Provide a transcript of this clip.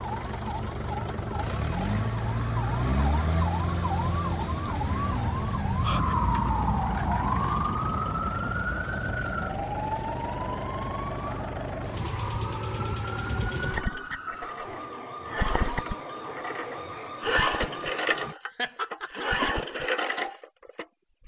(no speech)